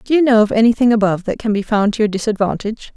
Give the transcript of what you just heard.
Do you know of anything above that can be found to your disadvantage?